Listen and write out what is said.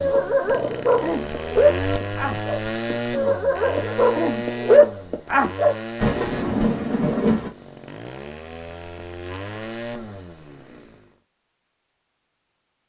(no speech)